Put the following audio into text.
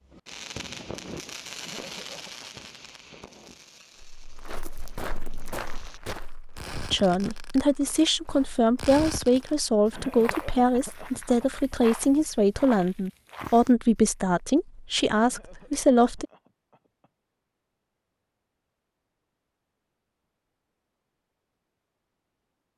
Journey, and her decision confirmed Darryl's vague resolve to go to Paris instead of retracing his way to London. "Oughtn't we be starting?" she asked, with a lofty